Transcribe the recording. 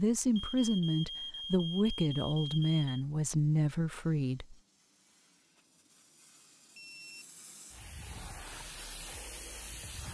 this imprisonment, the wicked old man was never freed.